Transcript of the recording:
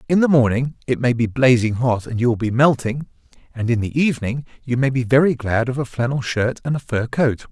In the morning, it may be blazing hot and you'll be melting, and in the evening, you may be very glad of a flannel shirt and a fur coat.